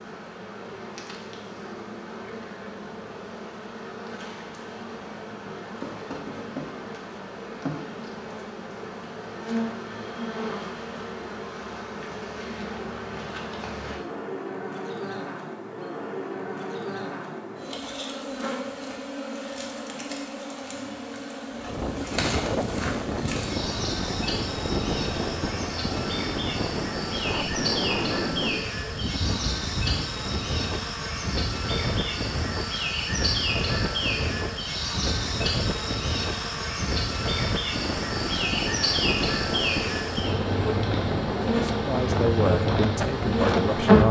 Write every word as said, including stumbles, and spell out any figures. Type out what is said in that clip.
Supplies they were had been taken by the Russian army.